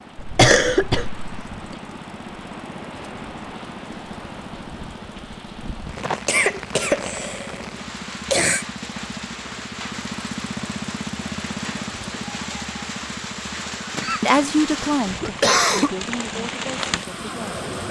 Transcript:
As you decline to help,